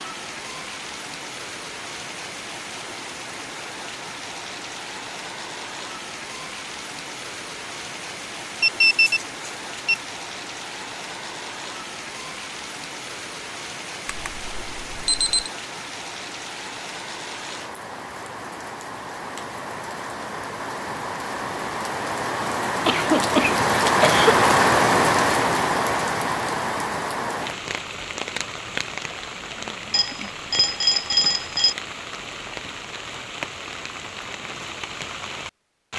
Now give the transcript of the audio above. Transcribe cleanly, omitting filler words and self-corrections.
(no speech)